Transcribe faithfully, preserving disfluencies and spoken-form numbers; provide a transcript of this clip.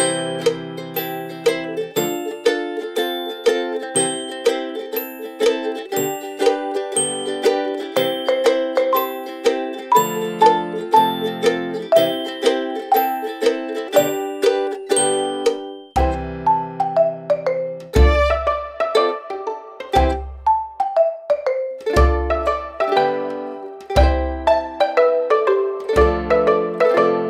(no speech)